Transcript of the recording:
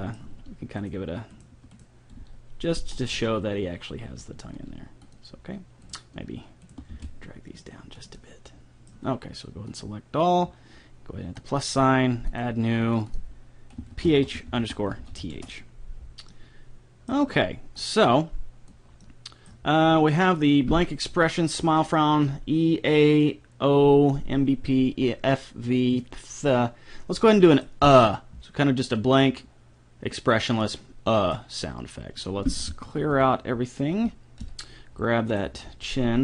you can kind of give it a, just to show that he actually has the tongue in there. So okay, maybe drag these down just a bit. Okay, so we'll go ahead and select all, go ahead and hit the plus sign, add new, PH_TH. Okay, so we have the blank expression, smile, frown, EA, O, MBP, FV, th. Let's go ahead and do an so kind of just a blank, expressionless sound effect. So let's clear out everything, grab that chin.